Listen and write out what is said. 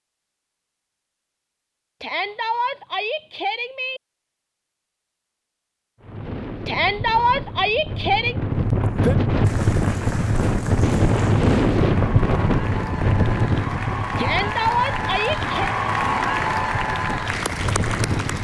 $10? Are you kidding me? $10? Are you kidding? $10? Are you kidding?